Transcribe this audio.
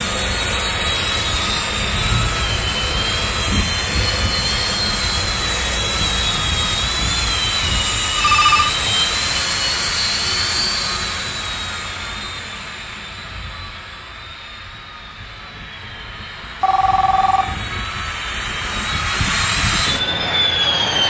(no speech)